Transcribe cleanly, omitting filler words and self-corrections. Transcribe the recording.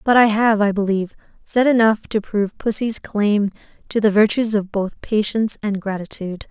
But I have, I believe, said enough to prove Pussy's claim to the virtues of both patience and gratitude.